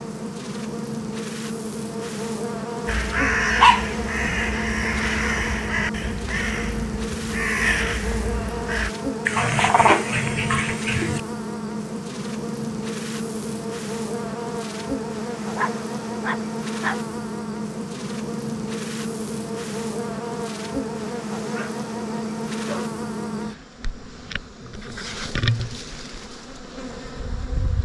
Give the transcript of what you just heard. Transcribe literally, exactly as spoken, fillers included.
(no speech)